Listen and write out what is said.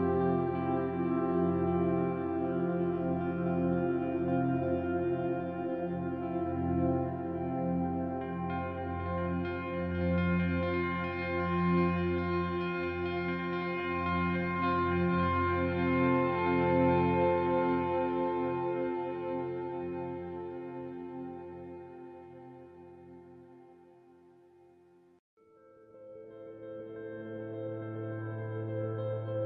(no speech)